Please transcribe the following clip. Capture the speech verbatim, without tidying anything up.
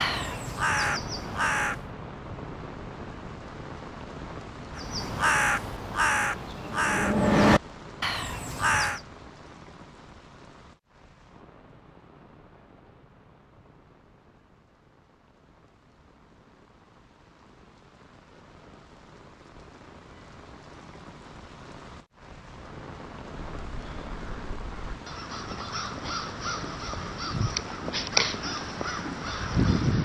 (no speech)